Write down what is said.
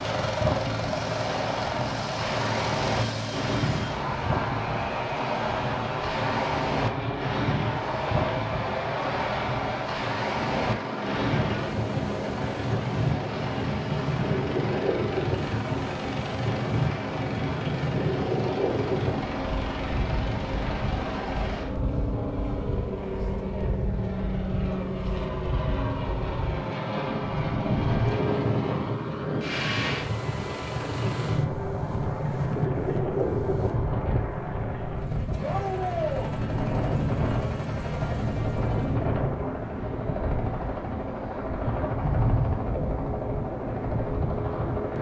(no speech)